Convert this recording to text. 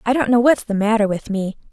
I don't know what's the matter with me.